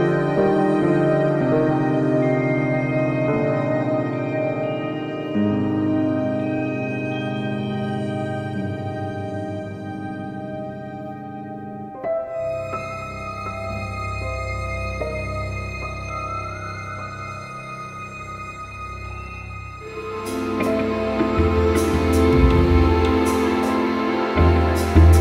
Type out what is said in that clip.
(no speech)